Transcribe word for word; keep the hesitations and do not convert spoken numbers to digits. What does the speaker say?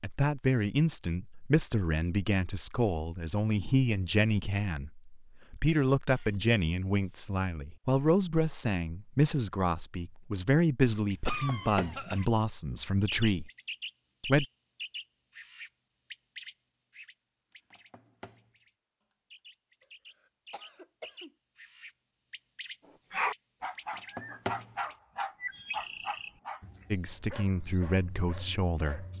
At that very instant Mister Wren began to scold as only he and Jenny can. Peter looked up at Jenny and winked slyly. While Rosebreast sang, Missus Grosbeak was very busily picking buds and blossoms from the tree. Red Sticking through Redcoat's shoulder.